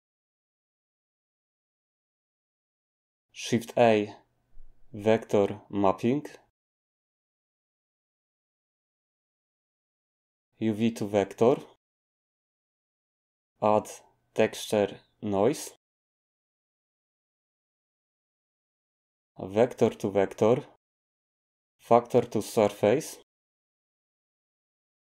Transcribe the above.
Shift A, Vector Mapping, UV to Vector, Add Texture Noise, Vector to Vector, Factor to Surface,